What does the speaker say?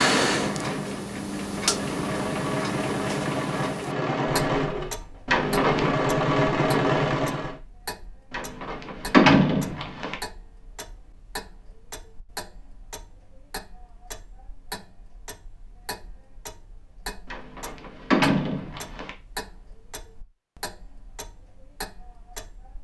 (no speech)